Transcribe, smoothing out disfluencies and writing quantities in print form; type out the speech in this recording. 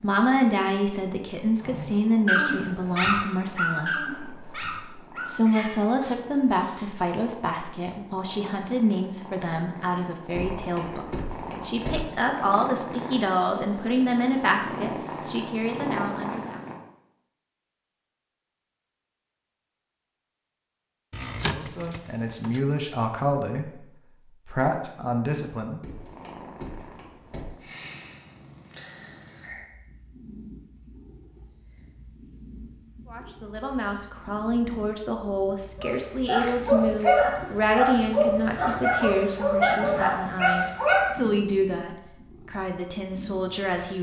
Mama and Daddy said the kittens could stay in the nursery and belong to Marcella. So Marcella took them back to Fido's basket while she hunted names for them out of a fairy tale book. She picked up all the sticky dolls and putting them in a basket, she carried them out on her back. And its mulish alcalde, Pratt on discipline. Watch the little mouse crawling towards the hole, scarcely able to move. Raggedy Ann could not keep the tears from her shoe-rotten eyes. "Till we do that," cried the tin soldier as he